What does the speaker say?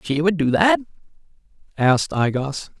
He would do that? Asked Aigos.